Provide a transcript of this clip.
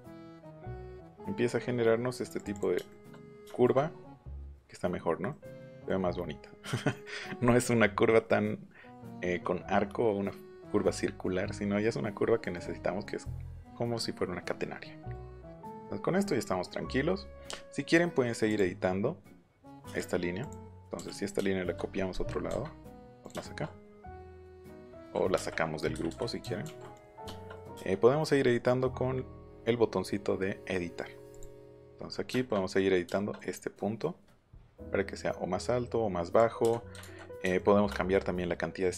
empieza a generarnos este tipo de curva que está mejor, ¿no? Se ve más bonita. No es una curva tan con arco o una curva circular, sino ya es una curva que necesitamos, que es como si fuera una catenaria. Entonces, con esto ya estamos tranquilos. Si quieren pueden seguir editando esta línea. Entonces si esta línea la copiamos a otro lado, más acá, o la sacamos del grupo si quieren, podemos seguir editando con el botoncito de editar. Entonces aquí podemos seguir editando este punto para que sea o más alto o más bajo. Podemos cambiar también la cantidad de